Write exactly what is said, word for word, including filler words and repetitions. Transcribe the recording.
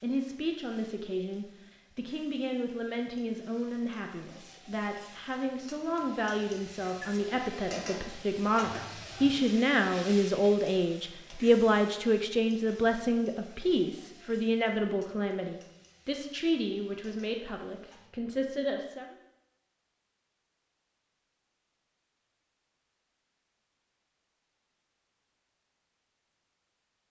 In his speech on this occasion the King began with lamenting his own unhappiness, that, having so long valued himself on the epithet of the Pacific Monarch, he should now, in his old age, be obliged to exchange the blessing of peace for the inevitable calamity. This treaty, which was made public, consisted of several